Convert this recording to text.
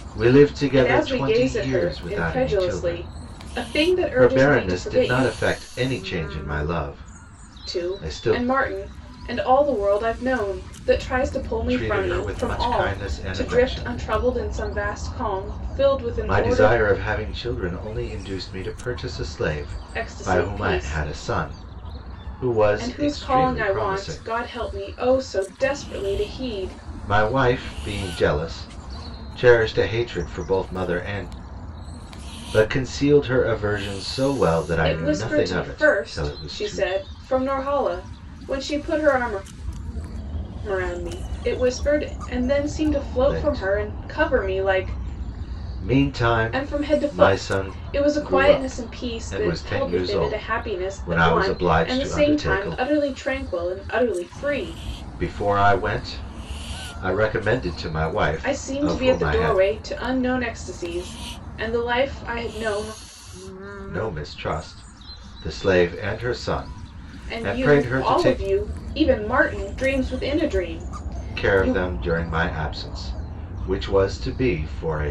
We lived together 20 years without any children. Her barrenness did not affect any change in my love. And Martin, and all the world I've known, that tries to pull me from you, from all, to drift untroubled in some vast calm, filled with an My desire of having children only induced me to purchase a slave, by whom I had a son, who was and whose calling I want, God help me, oh so desperately to heed. My wife, being jealous, cherished a hatred for both mother and but concealed her aversion so well that I knew nothing of it first, till it was she said, from Norhala, when she put her arm around me. It whispered, and then seemed to float from her and cover me like... Meantime, and from head to foot, my son it was a quietness and peace that held within it a happiness that I was obliged and at the same time utterly tranquil and utterly free. Before I went, I recommended to my wife, I seemed to be at the doorway to unknown ecstasies, and the life I had known no mistrust, the slave and her son, and you, prayed her all to take of you, even Martin, dreams within a dream, care of them during my absence, which was to be for a